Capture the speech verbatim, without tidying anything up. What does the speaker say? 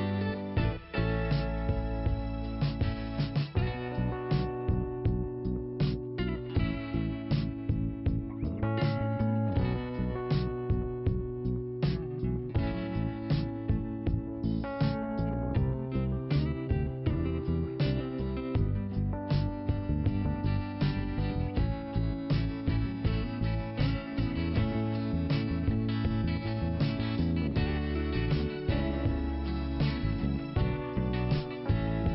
(no speech)